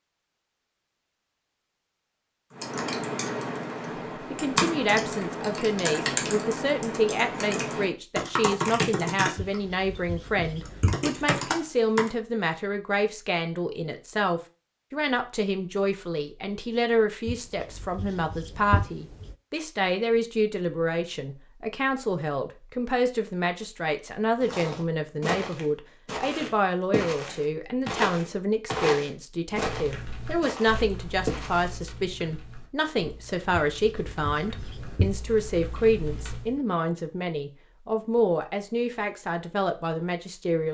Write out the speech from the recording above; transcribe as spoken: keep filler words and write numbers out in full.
The continued absence of her niece, with the certainty at length reached that she is not in the house of any neighbouring friend, would make concealment of the matter a grave scandal in itself. She ran up to him joyfully, and he led her a few steps from her mother's party. This day there is due deliberation, a council held, composed of the magistrates and other gentlemen of the neighbourhood, aided by a lawyer or two and the talents of an experienced detective. There was nothing to justify suspicion, nothing, so far as she could find, begins to receive credence, in the minds of many, of more as new facts are developed by the magisterial